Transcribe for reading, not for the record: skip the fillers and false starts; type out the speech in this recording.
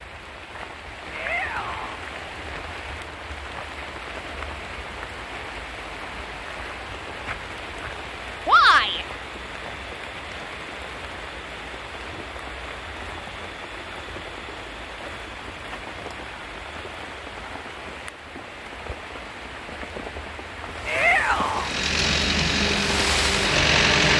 Why?